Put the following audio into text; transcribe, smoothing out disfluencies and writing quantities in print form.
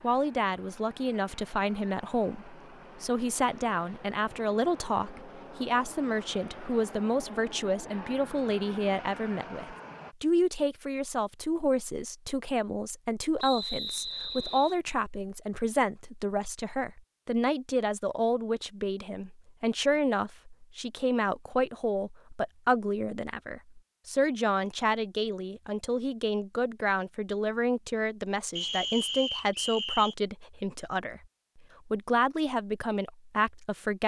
Wally Dad was lucky enough to find him at home. So he sat down, and after a little talk, he asked the merchant, who was the most virtuous and beautiful lady he had ever met with, "Do you take for yourself 2 horses, 2 camels, and 2 elephants, with all their trappings, and present the rest to her?" The knight did as the old witch bade him, and sure enough, she came out quite whole, but uglier than ever. Sir John chatted gaily until he gained good ground for delivering to her the message that instinct had so prompted him to utter. Would gladly have become an act of forgetfulness